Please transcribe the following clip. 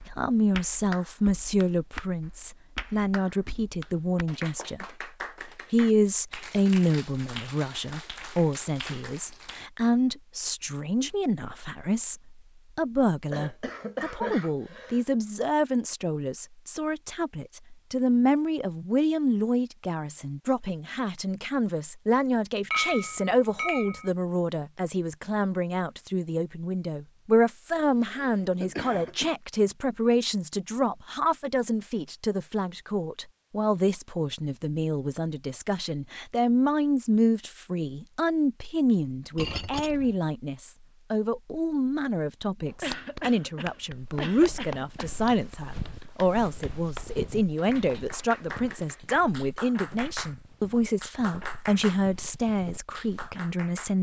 "Calm yourself, Monsieur le Prince," Lanyard repeated the warning gesture. "He is a nobleman of Russia, or says he is, and, strangely enough, Harris, a burglar. Upon the wall, these observant strollers saw a tablet to the memory of William Lloyd Garrison." Dropping hat and canvas, Lanyard gave chase and overhauled the marauder as he was clambering out through the open window, where a firm hand on his collar checked his preparations to drop 6 feet to the flagged court. While this portion of the meal was under discussion, their minds moved free, unpinioned with airy lightness, over all manner of topics. An interruption brusque enough to silence her, or else it was its innuendo that struck the princess dumb with indignation. The voices fell, and she heard stairs creak under an ascending